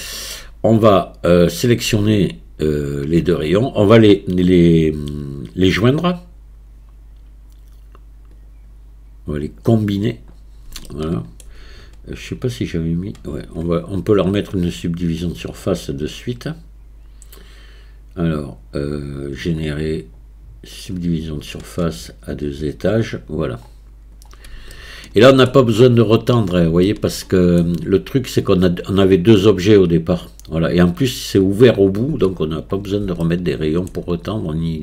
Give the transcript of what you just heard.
On va sélectionner les deux rayons, on va les joindre, on va les combiner, voilà. Je ne sais pas si j'avais mis, ouais, on peut leur mettre une subdivision de surface de suite. Alors, générer subdivision de surface à 2 étages, voilà. Et là, on n'a pas besoin de retendre, vous voyez, parce que le truc, c'est qu'on avait 2 objets au départ. Voilà. Et en plus, c'est ouvert au bout, donc on n'a pas besoin de remettre des rayons pour retendre, ni